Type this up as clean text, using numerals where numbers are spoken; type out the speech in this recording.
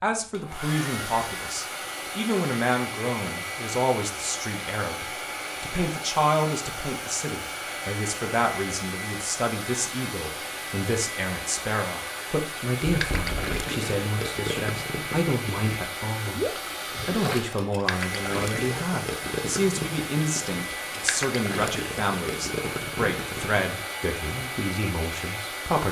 As for the pleasing populace, even when a man grown, it is always the street Arab. To paint the child is to paint the city, and it is for that reason that we have studied this eagle and this errant sparrow. But, my dear father, she said in much distress, I don't mind at all. I don't wish for more honor than I already have. It seems to be the instinct of certain wretched families to break the thread. Pity, easy motions, proper